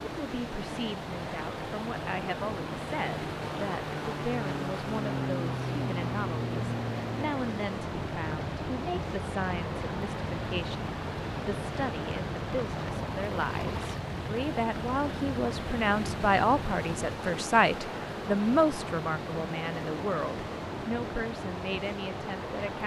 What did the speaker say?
It will be perceived, no doubt, from what I have already said, that the Baron was one of those human anomalies, now and then to be found, who make the science of mystification the study and the business of their lives. Agree that while he was pronounced by all parties at first sight the most remarkable man in the world, no person made any attempt at